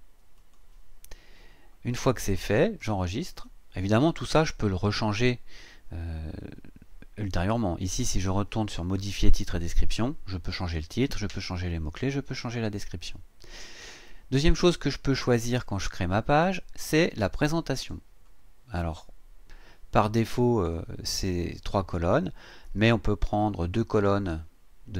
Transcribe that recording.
Une fois que c'est fait, j'enregistre. Évidemment, tout ça, je peux le rechanger ultérieurement. Ici, si je retourne sur modifier titre et description, je peux changer le titre, je peux changer les mots-clés, je peux changer la description. Deuxième chose que je peux choisir quand je crée ma page, c'est la présentation. Alors, par défaut, c'est 3 colonnes, mais on peut prendre 2 colonnes de